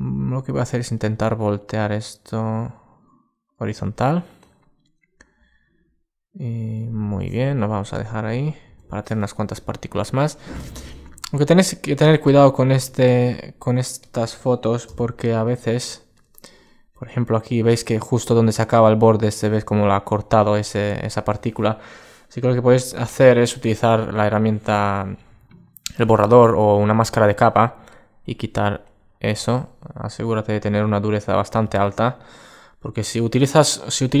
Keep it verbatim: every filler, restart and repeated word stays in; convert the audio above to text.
Lo que voy a hacer es intentar voltear esto horizontal. Y muy bien, lo vamos a dejar ahí para tener unas cuantas partículas más. Aunque tenéis que tener cuidado con, este, con estas fotos porque a veces, por ejemplo aquí veis que justo donde se acaba el borde se ve como lo ha cortado ese, esa partícula. Así que lo que podéis hacer es utilizar la herramienta, el borrador o una máscara de capa y quitar eso. Asegúrate de tener una dureza bastante alta porque si utilizas, si utilizas